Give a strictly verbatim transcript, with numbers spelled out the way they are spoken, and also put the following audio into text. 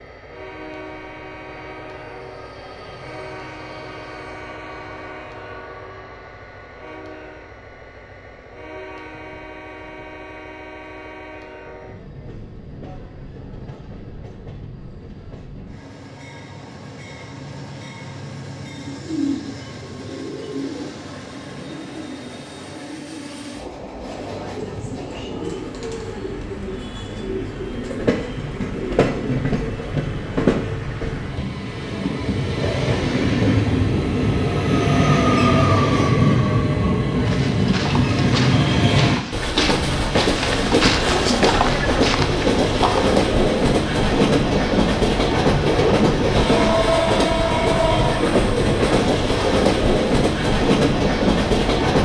(no speech)